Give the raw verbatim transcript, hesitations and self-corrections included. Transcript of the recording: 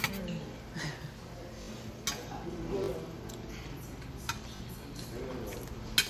(no speech)